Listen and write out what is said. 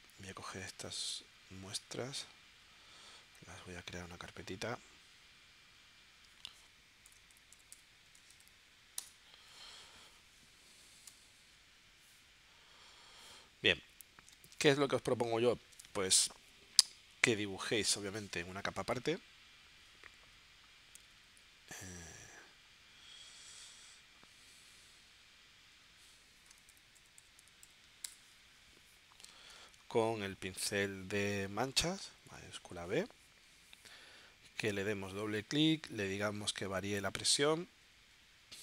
Voy a coger estas muestras, las voy a crear una carpetita. Bien, ¿qué es lo que os propongo yo? Pues que dibujéis obviamente una capa aparte. Con el pincel de manchas, mayúscula B, que le demos doble clic, le digamos que varíe la presión